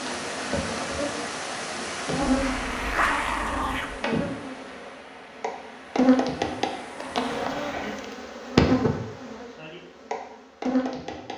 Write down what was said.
(no speech)